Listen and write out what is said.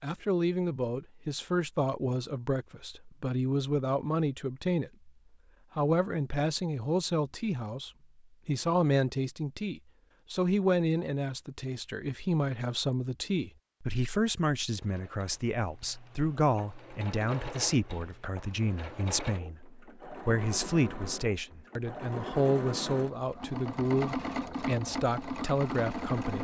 After leaving the boat, his first thought was of breakfast, but he was without money to obtain it. However, in passing a wholesale tea house, he saw a man tasting tea, so he went in and asked the taster if he might have some of the tea. But he first marched his men across the Alps, through Gaul, and down to the seaport of Carthagena in Spain, where his fleet was stationed. And the whole was sold out to the Gould and Stock Telegraph Company.